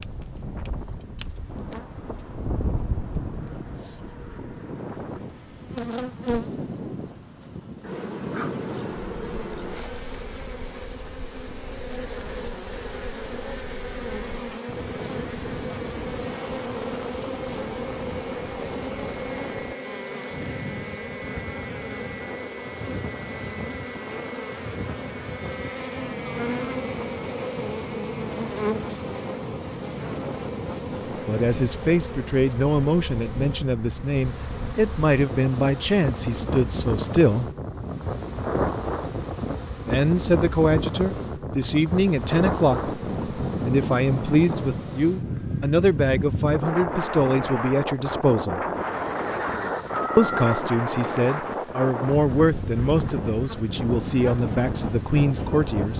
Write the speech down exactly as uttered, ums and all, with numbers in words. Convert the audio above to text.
But as his face betrayed no emotion at mention of this name, it might have been by chance he stood so still. "Then," said the coadjutor, "this evening at ten o'clock, and if I am pleased with you, another bag of five hundred pistoles will be at your disposal. Those costumes," he said, "are of more worth than most of those which you will see on the backs of the queen's courtiers."